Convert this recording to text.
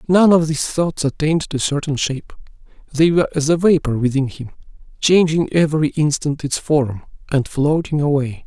None of these thoughts attained to a certain shape. They were as a vapor within him, changing every instant its form and floating away.